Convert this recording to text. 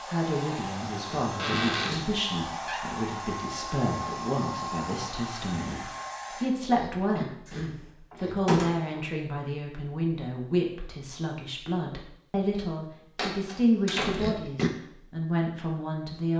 Had Olivia responded in this condition, it would have been dispersed at once by this testimony. He had slept well. The cold air entering by the open window whipped his sluggish blood. By little he distinguished the bodies, and went from one to the